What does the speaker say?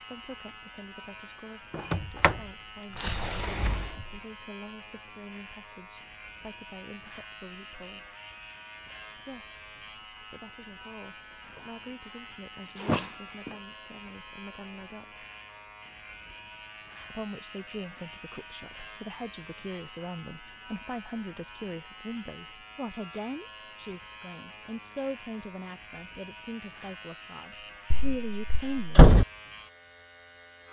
Don't forget to send it about a score of points to find and go to a long subterranean passage lighted by imperceptible loopholes. Yes, but that is not all. Marguerite is intimate, as you know, with Madame Thérèse and Madame Ladotte. Upon which they drew in front of a cook shop, with a hedge of the curious around them, and 500 as curious at the windows. "What, again?" she exclaimed, in so plaintive an accent that it seemed to stifle a sob. "Really, you pain me."